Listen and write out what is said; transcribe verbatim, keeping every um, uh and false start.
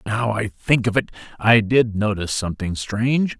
Now I think of it, I did notice something strange.